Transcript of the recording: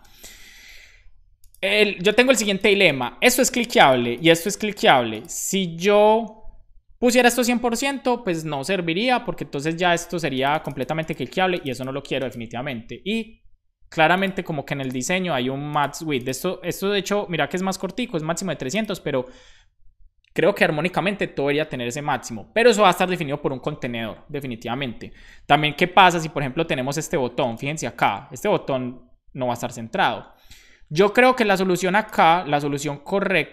Yo tengo el siguiente dilema. Esto es cliqueable y esto es cliqueable. Si yo pusiera esto 100%, pues no serviría, porque entonces ya esto sería completamente cliqueable y eso no lo quiero definitivamente. Y claramente como que en el diseño hay un max width. Esto de hecho, mira que es más cortico, es máximo de 300, pero creo que armónicamente todo debería tener ese máximo. Pero eso va a estar definido por un contenedor, definitivamente. También, ¿qué pasa si, por ejemplo, tenemos este botón? Fíjense acá, este botón no va a estar centrado. Yo creo que la solución acá, la solución correcta,